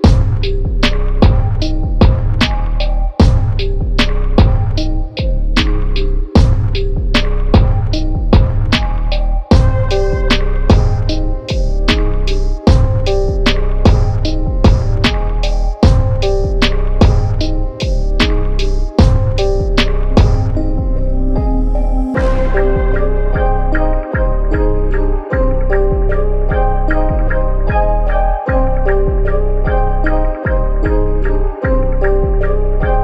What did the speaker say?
(no speech)